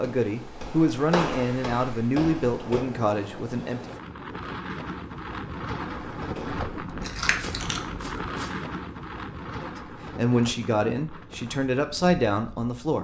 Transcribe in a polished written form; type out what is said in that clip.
a goody, who was running in and out of a newly built wooden cottage with an empty and when she got in, she turned it upside down on the floor.